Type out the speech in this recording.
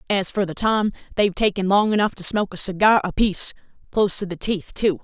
As for the time, they've taken long enough to smoke a cigar apiece, close to the teeth, too.